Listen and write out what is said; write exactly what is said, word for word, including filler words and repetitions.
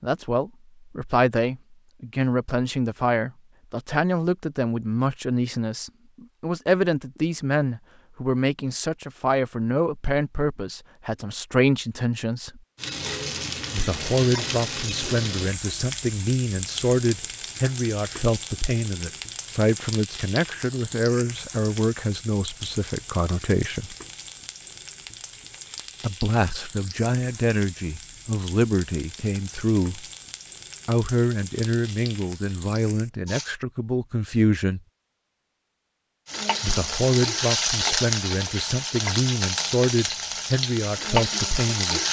"That's well," replied they, again replenishing the fire. D'Artagnan looked at them with much uneasiness. It was evident that these men, who were making such a fire for no apparent purpose, had some strange intentions. With a horrid drop from splendor into something mean and sordid, Henriot felt the pain of it. Aside from its connection with errors, our work has no specific connotation. A blast of giant energy, of liberty, came through. Outer and inner mingled in violent, inextricable confusion. With a horrid drop from splendor into something mean and sordid, Henriot felt the pain of it.